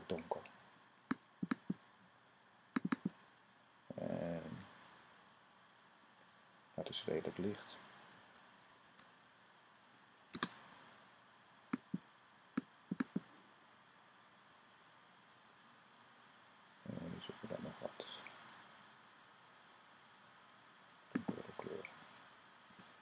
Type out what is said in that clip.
어떤 거 het is redelijk licht. Dan zoeken we daar nog wat donkere kleur.